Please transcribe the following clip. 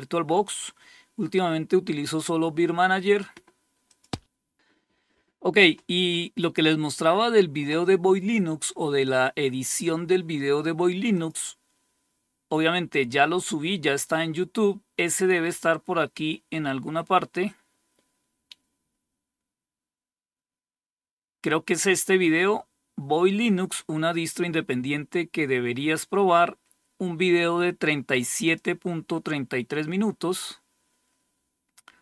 VirtualBox. Últimamente utilizo solo Beer Manager. Ok, y lo que les mostraba del video de Void Linux o de la edición del video de Void Linux, obviamente ya lo subí, ya está en YouTube. Ese debe estar por aquí en alguna parte. Creo que es este video, Void Linux, una distro independiente que deberías probar. Un video de 37.33 minutos.